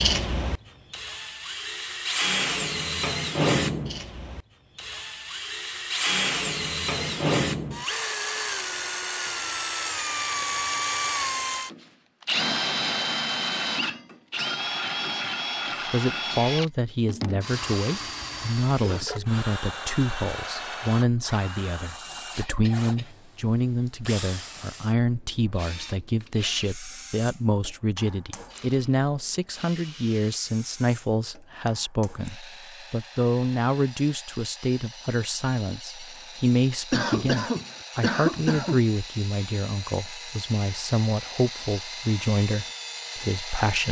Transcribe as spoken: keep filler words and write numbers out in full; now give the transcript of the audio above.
Does it follow that he is never to wake? The Nautilus is made up of two hulls, one inside the other. Between them, joining them together, are iron T-bars that give this ship the utmost rigidity. It is now six hundred years since Sniffles has spoken, but though now reduced to a state of utter silence, he may speak again. "I heartily agree with you, my dear uncle," was my somewhat hopeful rejoinder. His passion